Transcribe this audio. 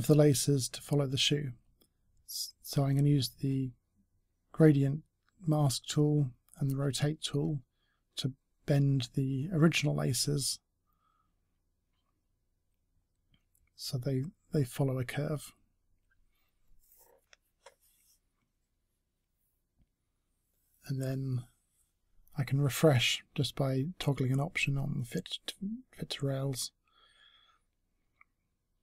the laces to follow the shoe. So I'm going to use the gradient mask tool and the rotate tool to bend the original laces so they follow a curve. And then I can refresh just by toggling an option on fit to rails.